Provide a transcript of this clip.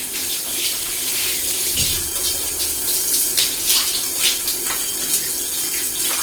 (no speech)